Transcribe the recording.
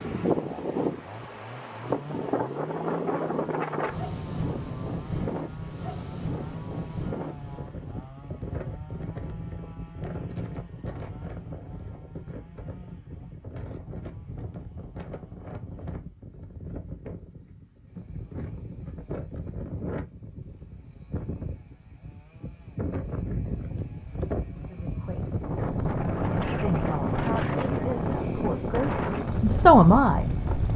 So am I.